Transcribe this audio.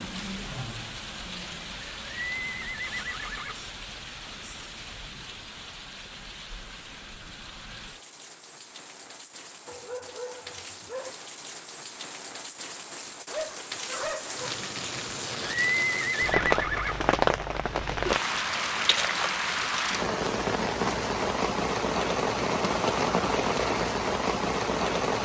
(no speech)